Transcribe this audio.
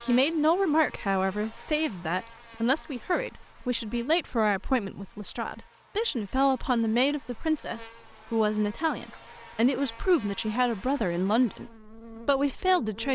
He made no remark, however, save that, unless we hurried, we should be late for our appointment with Lestrade. Suspicion fell upon the maid of the princess, who was an Italian, and it was proved that she had a brother in London. But we failed to trace